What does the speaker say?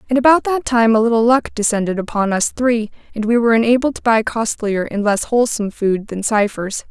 And about that time a little luck descended upon us 3, and we were enabled to buy costlier and less wholesome food than ciphers.